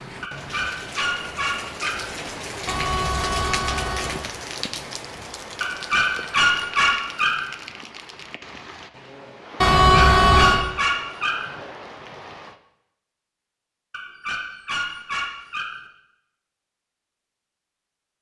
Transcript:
(no speech)